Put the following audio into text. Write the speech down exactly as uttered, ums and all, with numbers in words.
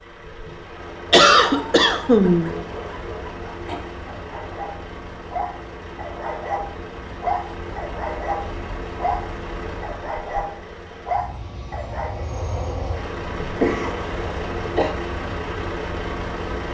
(no speech)